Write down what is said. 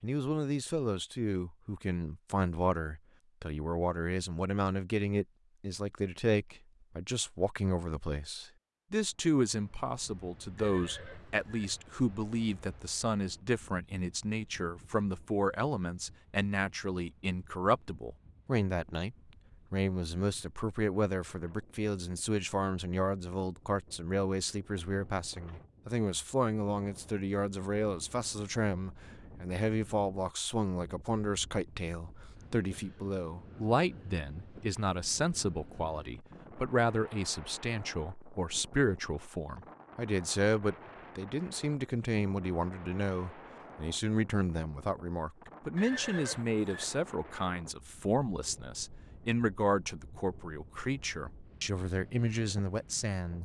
And he was one of these fellows, too, who can find water, tell you where water is and what amount of getting it is likely to take by just walking over the place. This, too, is impossible to those, at least, who believe that the sun is different in its nature from the 4 elements and naturally incorruptible. Rained that night. Rain was the most appropriate weather for the brick fields and sewage farms and yards of old carts and railway sleepers we were passing. The thing was flying along its 30 yards of rail as fast as a tram, and the heavy fall blocks swung like a ponderous kite tail, 30 feet below. Light, then, is not a sensible quality, but rather a substantial or spiritual form. I did so, but they didn't seem to contain what he wanted to know, and he soon returned them without remark. But mention is made of several kinds of formlessness in regard to the corporeal creature. Over their images in the wet sand,